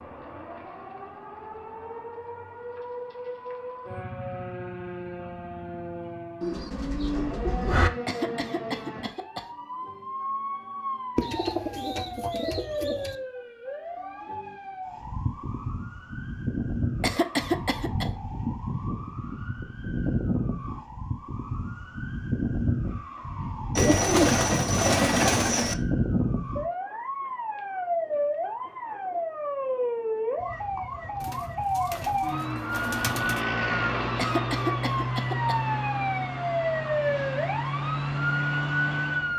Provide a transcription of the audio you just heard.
(no speech)